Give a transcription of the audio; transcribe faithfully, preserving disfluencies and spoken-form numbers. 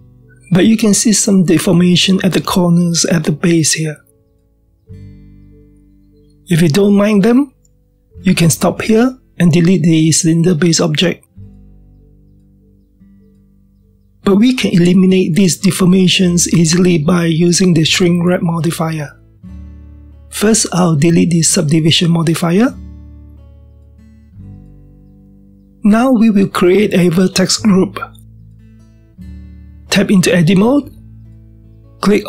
but you can see some deformation at the corners at the base here. If you don't mind them, you can stop here and delete the cylinder base object. But we can eliminate these deformations easily by using the shrink wrap modifier. First, I'll delete the subdivision modifier. Now we will create a vertex group. Tap into Edit Mode, click